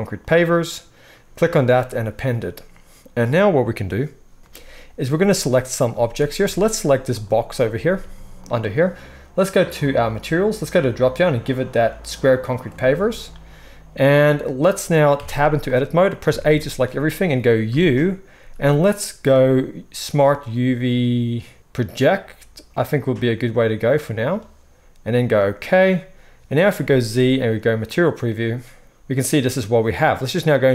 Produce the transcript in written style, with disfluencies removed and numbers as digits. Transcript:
concrete pavers, click on that and append it. And now what we can do is we're going to select some objects here. So let's select this box over here, under here. Let's go to our materials. Let's go to drop down and give it that square concrete pavers. And let's now tab into edit mode, press A to select everything and go U. And let's go Smart UV Project. I think will be a good way to go for now. And then go OK. And now if we go Z and we go Material Preview, we can see this is what we have. Let's just now go